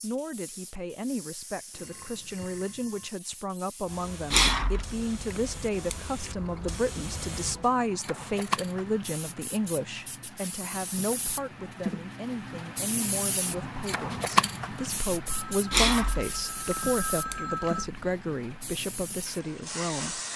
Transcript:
Nor did he pay any respect to the Christian religion which had sprung up among them, it being to this day the custom of the Britons to despise the faith and religion of the English, and to have no part with them in anything any more than with pagans. This pope was Boniface, the fourth after the Blessed Gregory, bishop of the city of Rome.